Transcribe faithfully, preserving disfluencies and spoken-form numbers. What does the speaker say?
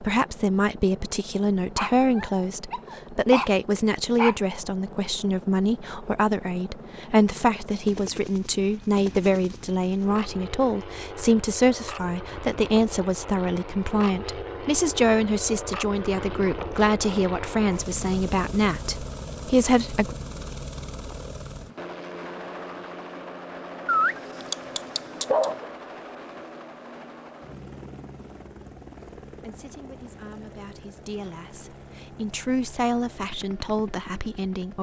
Perhaps there might be a particular note to her enclosed, but Lydgate was naturally addressed on the question of money or other aid, and the fact that he was written to, nay, the very delay in writing at all, seemed to certify that the answer was thoroughly compliant. Missus Joe and her sister joined the other group, glad to hear what Franz was saying about Nat. He has had a and sitting with his arm about his dear lass, in true sailor fashion told the happy ending of